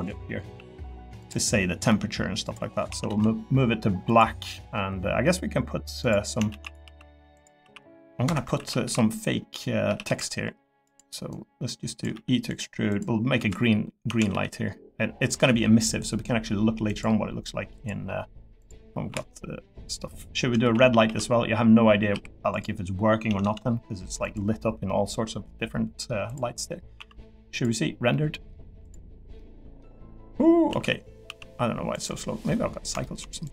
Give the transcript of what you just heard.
up here to say the temperature and stuff like that. So we'll move it to black, and I guess we can put some... I'm gonna put some fake text here. So let's just do E to extrude. We'll make a green light here, and it's gonna be emissive, so we can actually look later on what it looks like in when we've got the stuff. Should we do a red light as well? You have no idea like if it's working or not then, because it's like lit up in all sorts of different lights there. Should we see rendered? Ooh, okay. I don't know why it's so slow. Maybe I've got cycles or something.